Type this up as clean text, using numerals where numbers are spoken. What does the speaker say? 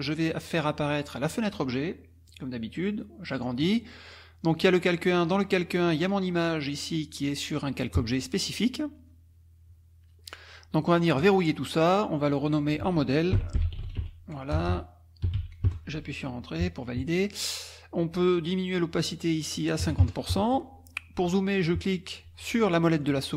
Je vais faire apparaître la fenêtre objet, comme d'habitude, j'agrandis. Donc il y a le calque 1, dans le calque 1, il y a mon image ici qui est sur un calque objet spécifique. Donc on va venir verrouiller tout ça, on va le renommer en modèle. Voilà, j'appuie sur Entrée pour valider. On peut diminuer l'opacité ici à 50%. Pour zoomer, je clique sur la molette de la souris.